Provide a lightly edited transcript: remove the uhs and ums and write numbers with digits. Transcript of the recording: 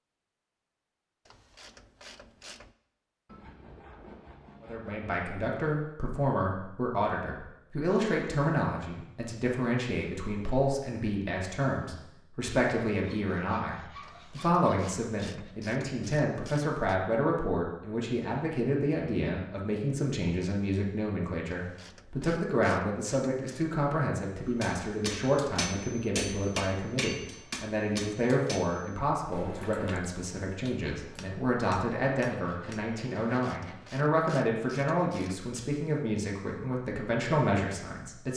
Whether made by conductor, performer, or auditor. To illustrate terminology and to differentiate between pulse and beat as terms, respectively of ear and eye, the following is submitted. In 1910, Professor Pratt read a report in which he advocated the idea of making some changes in music nomenclature, but took the ground that the subject is too comprehensive to be mastered in the short time that can be given to it by a committee, and that it is therefore impossible to recommend specific changes, that were adopted at Denver in 1909, and are recommended for general use when speaking of music written with the conventional measure signs, etc.